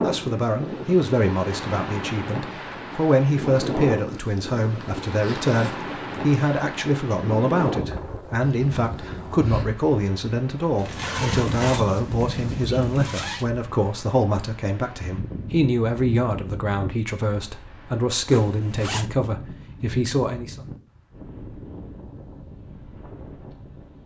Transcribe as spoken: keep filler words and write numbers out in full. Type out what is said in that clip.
As for the Baron, he was very modest about the achievement, for when he first appeared at the twins' home after their return he had actually forgotten all about it, and in fact could not recall the incident at all until Diavolo brought him his own letter, when of course the whole matter came back to him. He knew every yard of the ground he traversed, and was skilled in taking cover if he saw any sign